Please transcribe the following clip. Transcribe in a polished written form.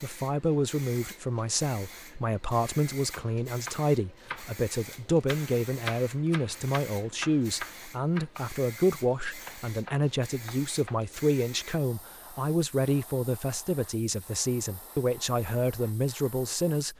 The fibre was removed from my cell. My apartment was clean and tidy. A bit of dubbing gave an air of newness to my old shoes, and after a good wash and an energetic use of my 3-inch comb, I was ready for the festivities of the season, to which I heard the miserable sinners